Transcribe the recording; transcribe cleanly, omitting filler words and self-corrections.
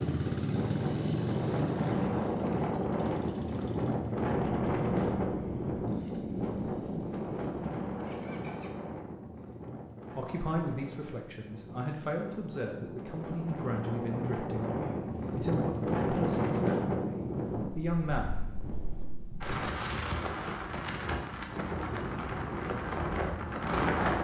Occupied with these reflections, I had failed to observe that the company had gradually been drifting away, until not one person was left. The young man.